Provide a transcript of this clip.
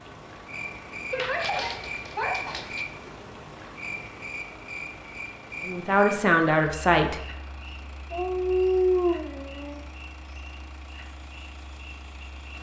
And without a sound, out of sight.